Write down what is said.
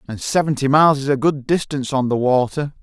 and 70 miles is a good distance on the water.